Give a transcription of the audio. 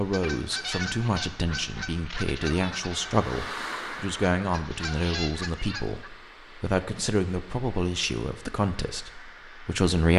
arose from too much attention being paid to the actual struggle which was going on between the nobles and the people, without considering the probable issue of the contest, which was in reality